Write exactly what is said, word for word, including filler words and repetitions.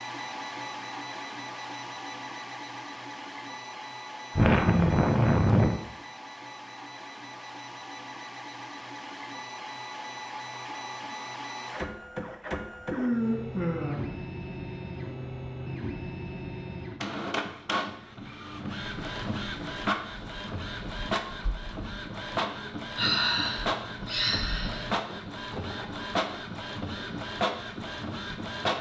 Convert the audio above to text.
(no speech)